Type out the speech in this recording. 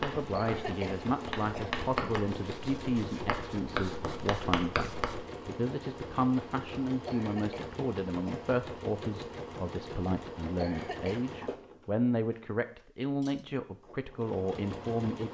I'm obliged to give as much light as possible into the beauties and excellences of what I am done, because it has become the fashion and humour most applauded among the first authors of this polite and learned age, when they would correct the ill nature of critical or inform